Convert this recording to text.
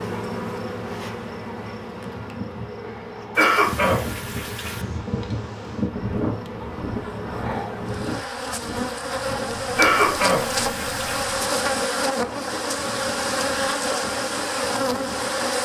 (no speech)